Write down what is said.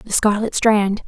The Scarlet Strand.